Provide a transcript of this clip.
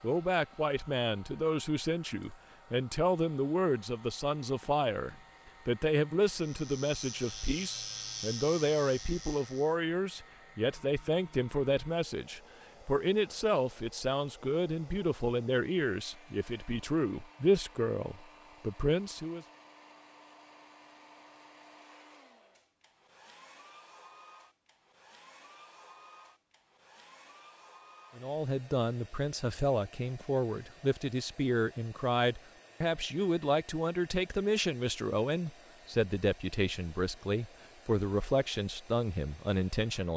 Go back, white man, to those who sent you, and tell them the words of the sons of fire, that they have listened to the message of peace, and though they are a people of warriors, yet they thank them for that message, for in itself it sounds good and beautiful in their ears, if it be true. This girl, the prince who is... When all had done, the Prince Hafela came forward, lifted his spear, and cried, "Perhaps you would like to undertake the mission, Mr. Owen," said the deputation briskly, for the reflection stung him unintentionally.